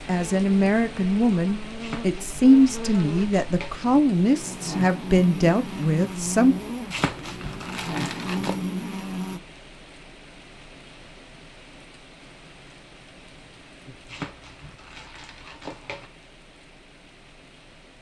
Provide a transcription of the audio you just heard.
As an American woman, it seems to me that the colonists have been dealt with some...